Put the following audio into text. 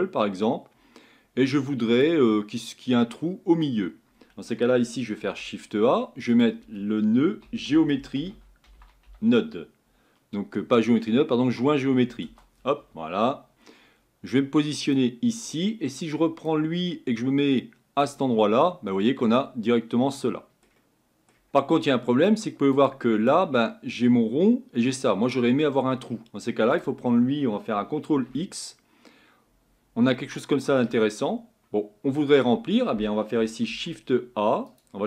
par exemple, et je voudrais qu'il y ait un trou au milieu. Dans ces cas-là, ici, je vais faire Shift A, je vais mettre le nœud géométrie node. Donc, pas géométrie node, pardon, joint géométrie. Hop, voilà. Je vais me positionner ici, et si je reprends lui et que je me mets à cet endroit-là, ben, vous voyez qu'on a directement cela. Par contre, il y a un problème, c'est que vous pouvez voir que là, ben, j'ai mon rond et j'ai ça. Moi, j'aurais aimé avoir un trou. Dans ces cas-là, il faut prendre lui, on va faire un CTRL X. On a quelque chose comme ça d'intéressant. Bon, on voudrait remplir, eh bien, on va faire ici Shift A.